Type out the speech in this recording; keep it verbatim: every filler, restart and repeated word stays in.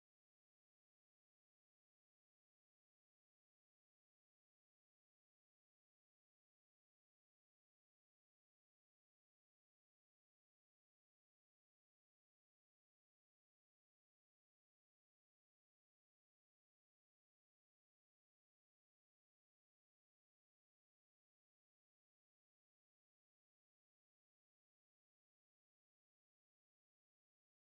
(no speech)